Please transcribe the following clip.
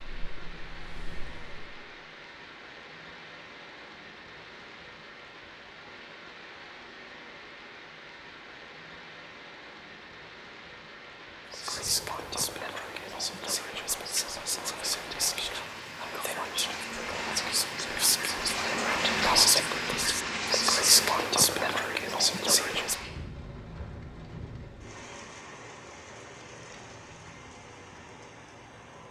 (no speech)